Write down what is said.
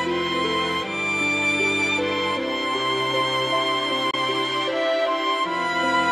(no speech)